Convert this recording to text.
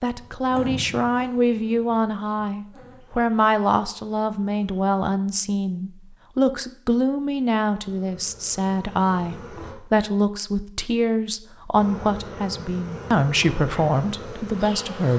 That cloudy shrine we view on high, where my lost love may dwell unseen, looks gloomy now to this sad eye that looks with tears on what has been. She performed to the best of her